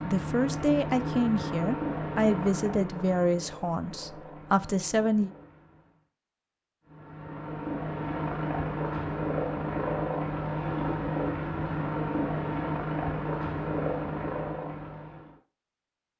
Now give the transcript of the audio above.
The first day I came here, I visited various haunts. After 7